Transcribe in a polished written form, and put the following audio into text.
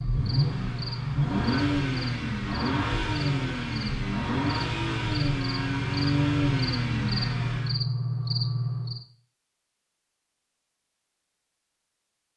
(no speech)